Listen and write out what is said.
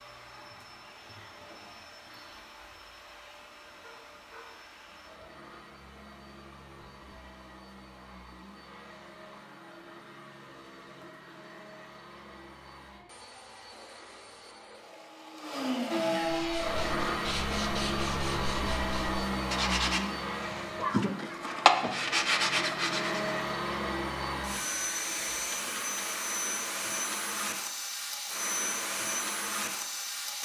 (no speech)